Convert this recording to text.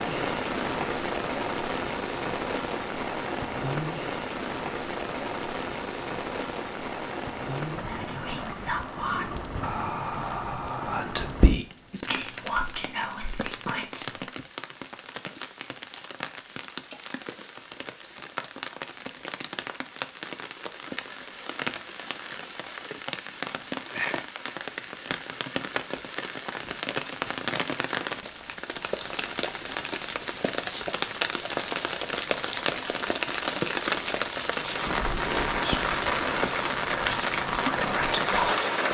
To be. Do you want to know a secret?